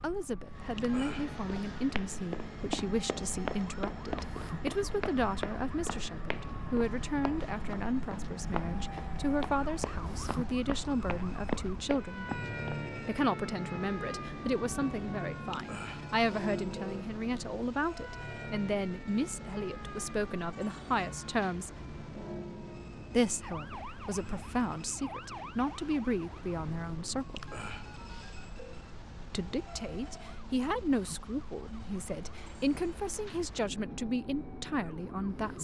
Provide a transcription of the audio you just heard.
Elizabeth had been lately forming an intimacy which she wished to see interrupted. It was with the daughter of Mr. Shepherd, who had returned after an unprosperous marriage to her father's house with the additional burden of 2 children. I cannot pretend to remember it, but it was something very fine. I overheard him telling Henrietta all about it, and then Miss Elliot was spoken of in the highest terms. This, however, was a profound secret, not to be breathed beyond their own circle. To dictate, he had no scruple, he said, in confessing his judgment to be entirely on that